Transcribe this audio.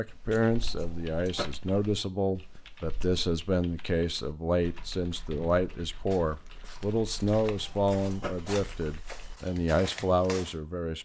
Appearance of the ice is noticeable, but this has been the case of late since the light is poor. Little snow has fallen or drifted, and the ice flowers are very